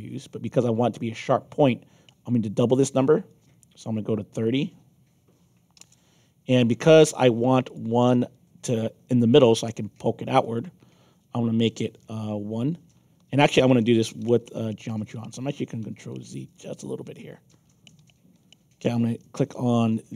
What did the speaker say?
use, but because I want it to be a sharp point, I'm going to double this number. So I'm going to go to 30. And because I want 1 in the middle so I can poke it outward, I'm going to make it 1. And actually, I want to do this with geometry on. So I'm actually going to Control Z just a little bit here. Okay, I'm going to click on